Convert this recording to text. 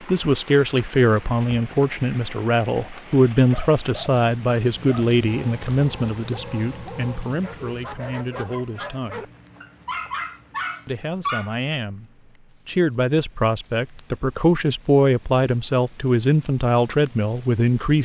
This was scarcely fair upon the unfortunate Mr. Rattle, who had been thrust aside by his good lady in the commencement of the dispute, and peremptorily commanded to hold his tongue. "To have some, I am." Cheered by this prospect, the precocious boy applied himself to his infantile treadmill with increased